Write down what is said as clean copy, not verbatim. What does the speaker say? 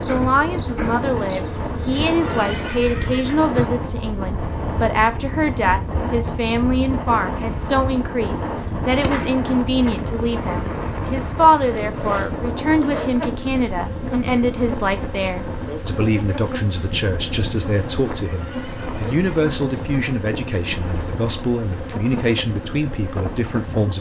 So long as his mother lived, he and his wife paid occasional visits to England, but after her death, his family and farm had so increased that it was inconvenient to leave them. His father, therefore, returned with him to Canada and ended his life there. To believe in the doctrines of the Church just as they are taught to him, the universal diffusion of education and of the gospel and of communication between people of different forms of